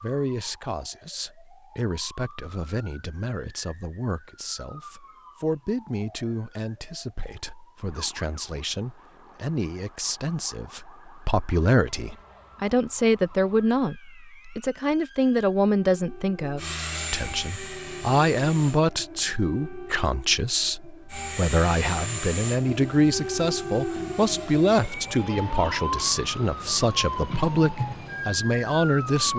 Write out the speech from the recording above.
various causes, irrespective of any demerits of the work itself, forbid me to anticipate for this translation any extensive popularity. I don't say that there would not. It's a kind of thing that a woman doesn't think of. Tension. I am but too conscious. Whether I have been in any degree successful must be left to the impartial decision of such of the public as may honor this